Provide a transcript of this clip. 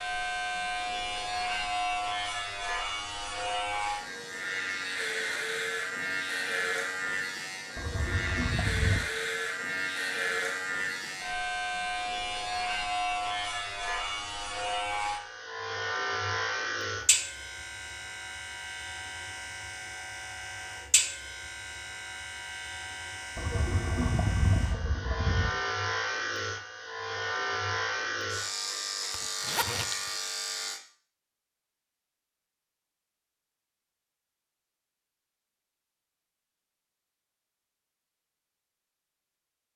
(no speech)